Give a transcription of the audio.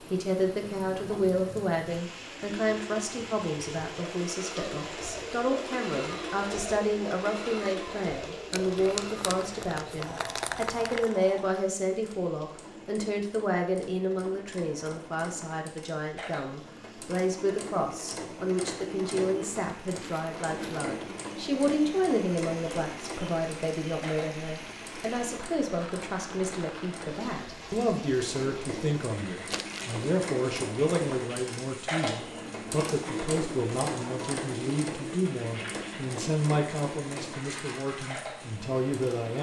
He tethered the cow to the wheel of the wagon and clamped rusty cobbles about the horse's fetlocks. Donald Cameron, after studying a roughly laid plan and the wall of the forest about him, had taken the mare by her sandy forelock and turned the wagon in among the trees on the far side of a giant gum, raised with a cross, on which the congealing sap had dried like blood. She would enjoy living among the blacks, provided they did not murder her, and I suppose one could trust Mr. McKeith for that. Well, dear sir, to think on you, and therefore should willingly write more to you, but that the post will not want to give me leave to do more, and send my compliments to Mr. Wharton and tell you that I am